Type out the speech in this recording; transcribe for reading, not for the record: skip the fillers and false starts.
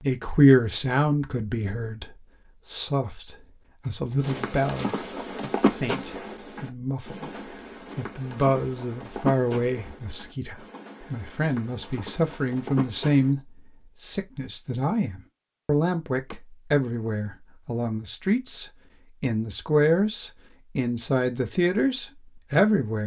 A queer sound could be heard, soft as a little bell, faint and muffled, like the buzz of a faraway mosquito. My friend must be suffering from the same sickness that I am. A lamp wick everywhere, along the streets, in the squares, inside the theatres, everywhere.